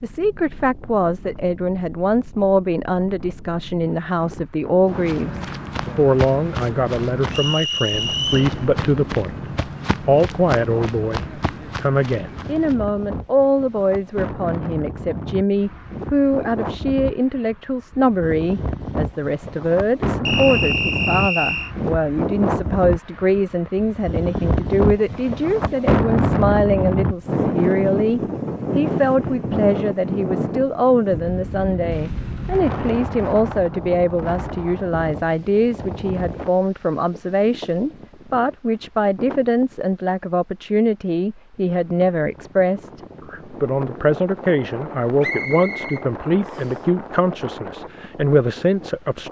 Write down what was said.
The secret fact was that Edwin had once more been under discussion in the house of the Orgreaves. Before long, I got a letter from my friend, brief but to the point. All quiet, old boy. Come again. In a moment, all the boys were upon him except Jimmy, who, out of sheer intellectual snobbery, as the rest averred, supported his father. "Well, you didn't suppose degrees and things had anything to do with it, did you?" said Edwin, smiling a little superiorly. He felt with pleasure that he was still older than the Sunday, and it pleased him also to be able thus to utilize ideas which he had formed from observation, but which by diffidence and lack of opportunity he had never expressed. But on the present occasion I woke at once to complete and acute consciousness, and with a sense of